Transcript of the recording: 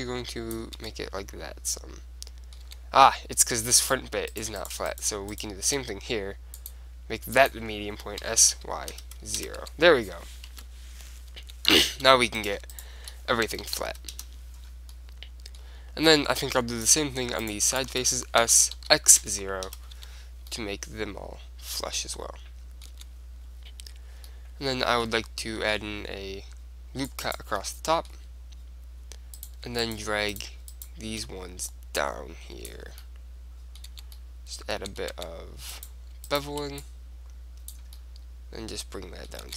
going to make it like that some. It's because this front bit is not flat, so we can do the same thing here. Make that the median point, S, Y, 0. There we go. Now we can get everything flat. And then I think I'll do the same thing on these side faces, S, X, 0, to make them all flush as well. And then I would like to add in a loop cut across the top, and then drag these ones down here. Just add a bit of beveling, and just bring that down